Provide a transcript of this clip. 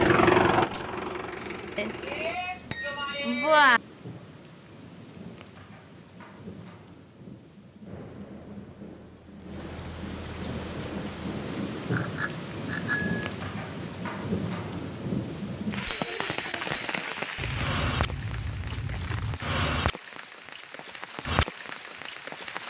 Buah.